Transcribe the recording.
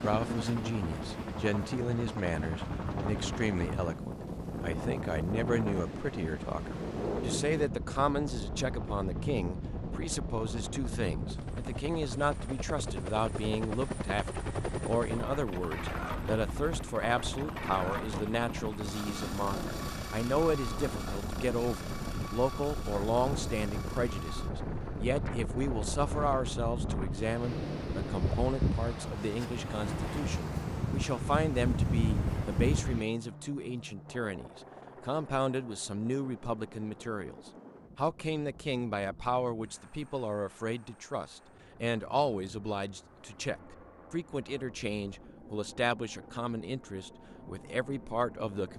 Ralph was ingenious, genteel in his manners, and extremely eloquent. I think I never knew a prettier talker. To say that the Commons is a check upon the king presupposes two things: that the king is not to be trusted without being looked after, or in other words, that a thirst for absolute power is the natural disease of monarchy. I know it is difficult to get over local or long-standing prejudices, yet if we will suffer ourselves to examine the component parts of the English Constitution, we shall find them to be the base remains of two ancient tyrannies, compounded with some new republican materials. How came the king by a power which the people are afraid to trust and always obliged to check? Frequent interchange will establish a common interest with every part of the